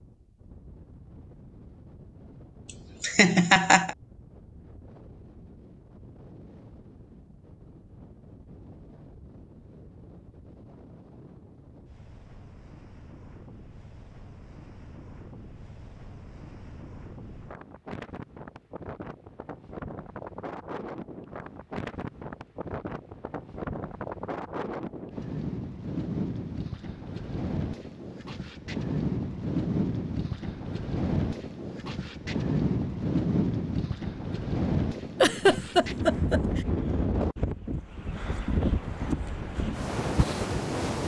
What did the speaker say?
(no speech)